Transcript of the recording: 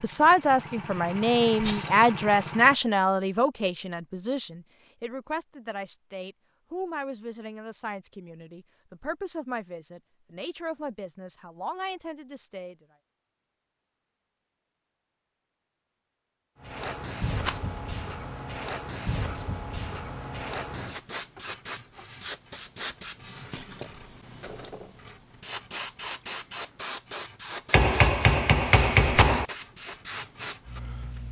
Besides asking for my name, address, nationality, vocation, and position, it requested that I state whom I was visiting in the science community, the purpose of my visit, the nature of my business, how long I intended to stay,